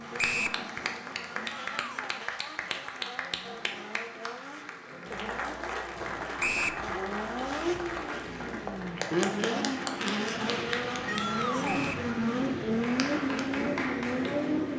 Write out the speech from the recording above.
(no speech)